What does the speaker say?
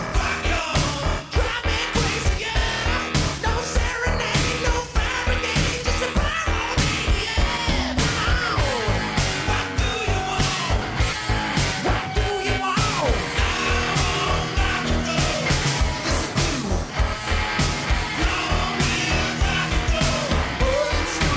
(no speech)